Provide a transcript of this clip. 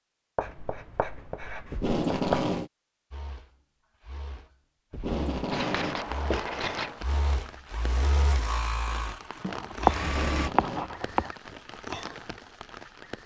(no speech)